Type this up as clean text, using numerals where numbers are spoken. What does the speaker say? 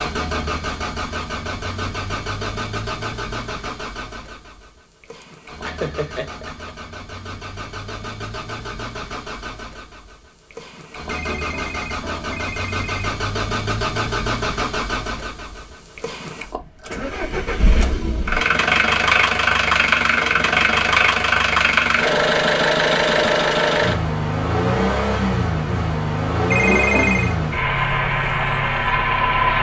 (no speech)